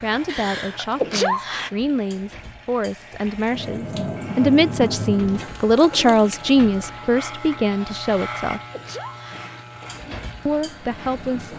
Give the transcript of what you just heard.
Round about are chalk-ways, green lanes, forests, and marshes, and amid such scenes the little Charles genius first began to show itself. Poor, the helpless,